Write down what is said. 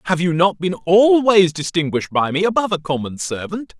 Have you not been always distinguished by me above a common servant?